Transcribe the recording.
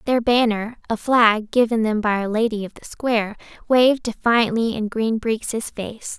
Their banner, a flag given them by Our Lady of the Square, waved defiantly in Green Breeks' face.